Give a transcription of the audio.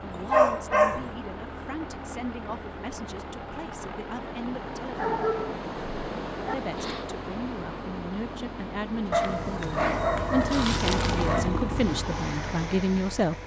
A wild stampede and a frantic sending off of messengers took place at the other end of the telephone. They best to bring you up in the nurture and admonition of the Lord, until you came to years and could finish the bond by giving yourself